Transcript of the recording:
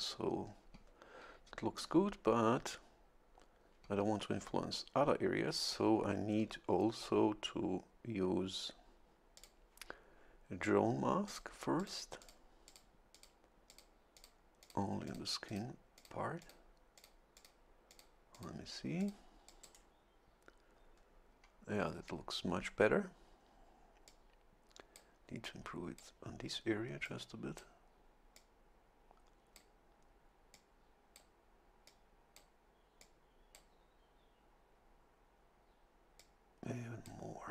So it looks good, but I don't want to influence other areas, so I need also to use a drone mask first, only on the skin part. Let me see. Yeah, that looks much better. Need to improve it on this area just a bit. Even more.